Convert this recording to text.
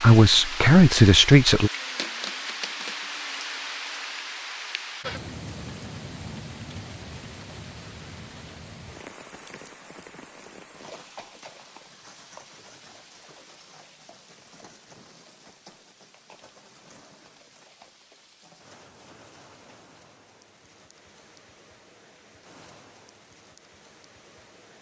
I was carried through the streets at...